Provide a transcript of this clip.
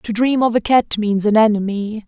To dream of a cat means an enemy.